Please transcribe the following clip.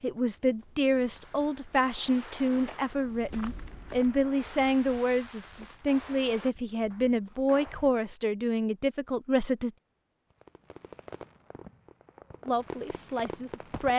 It was the dearest old-fashioned tune ever written, and Billy sang the words as distinctly as if he had been a boy chorister doing a difficult recitation. Lovely slices of bread